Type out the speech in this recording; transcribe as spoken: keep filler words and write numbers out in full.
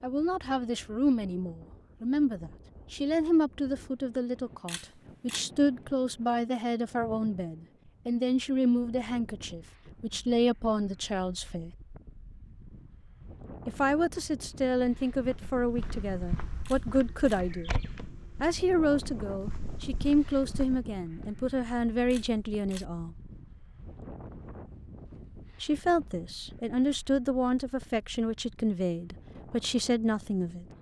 I will not have this room anymore. Remember that. She led him up to the foot of the little cot, which stood close by the head of her own bed, and then she removed a handkerchief, which lay upon the child's face. If I were to sit still and think of it for a week together, what good could I do? As he arose to go, she came close to him again and put her hand very gently on his arm. She felt this, and understood the want of affection which it conveyed, but she said nothing of it.